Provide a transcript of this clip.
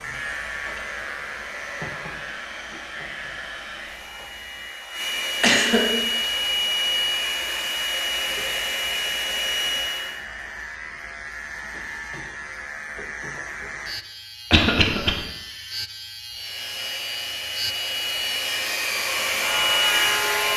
(no speech)